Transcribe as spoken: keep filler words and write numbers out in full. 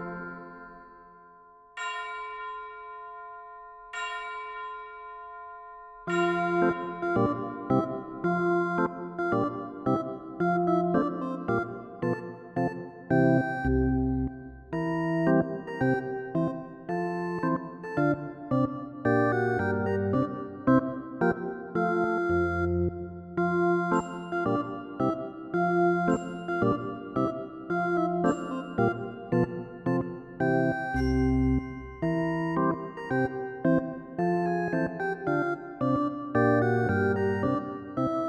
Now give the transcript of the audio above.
(no speech)